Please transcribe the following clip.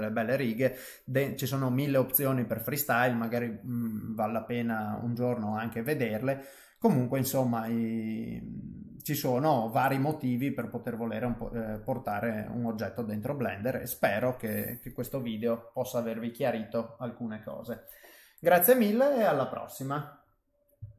le belle righe, ci sono 1000 opzioni per freestyle, magari vale la pena un giorno anche vederle. Comunque insomma ci sono vari motivi per poter volere portare un oggetto dentro Blender, e spero che questo video possa avervi chiarito alcune cose. Grazie mille e alla prossima!